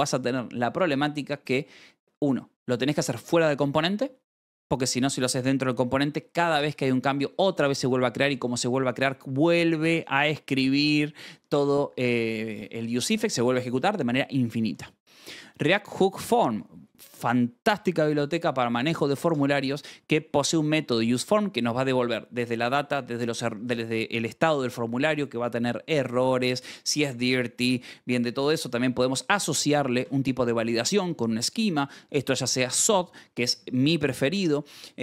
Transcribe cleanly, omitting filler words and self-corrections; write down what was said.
vas a tener la problemática que, uno, lo tenés que hacer fuera del componente, porque si no, si lo haces dentro del componente, cada vez que hay un cambio, otra vez se vuelve a crear y como se vuelve a crear, vuelve a escribir todo el useEffect, se vuelve a ejecutar de manera infinita. React Hook Form, fantástica biblioteca para manejo de formularios que posee un método useForm que nos va a devolver desde la data, desde el estado del formulario que va a tener errores, si es dirty, bien de todo eso. También podemos asociarle un tipo de validación con un esquema. Esto ya sea SOD, que es mi preferido.